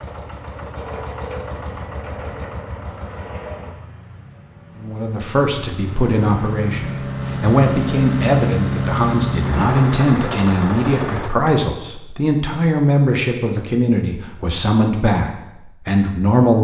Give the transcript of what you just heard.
One of the first to be put in operation. And when it became evident that the Hans did not intend any immediate reprisals, the entire membership of the community was summoned back, and normal